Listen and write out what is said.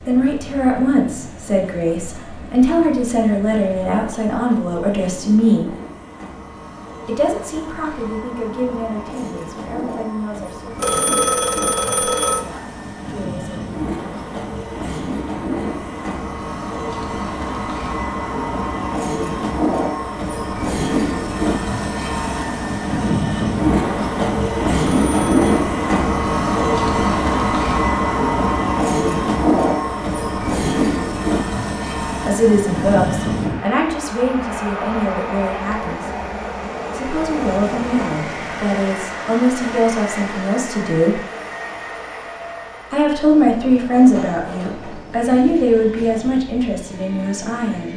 "Then write to her at once," said Grace, "and tell her to send her letter in an outside envelope addressed to me. It doesn't seem proper to think of giving entertainments when everybody knows our circumstances." It is in books, and I'm just waiting to see if any of it really happens. Suppose we go over now. That is, unless you girls have something else to do. I have told my 3 friends about you, as I knew they would be as much interested in you as I am.